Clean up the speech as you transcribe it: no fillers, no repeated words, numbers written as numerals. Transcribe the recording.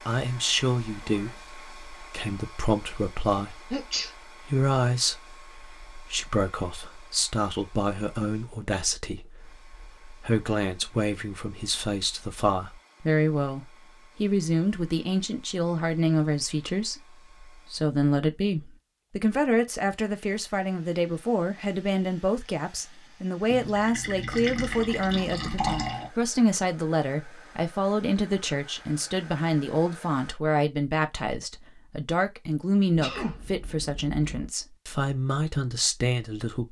"I am sure you do," came the prompt reply. "Your eyes—" She broke off, startled by her own audacity, her glance wavering from his face to the fire. "Very well," he resumed, with the ancient chill hardening over his features. "So then let it be." The Confederates, after the fierce fighting of the day before, had abandoned both gaps, and the way at last lay clear before the Army of the Potomac. Thrusting aside the letter, I followed into the church and stood behind the old font where I had been baptized, a dark and gloomy nook fit for such an entrance. "If I might understand a little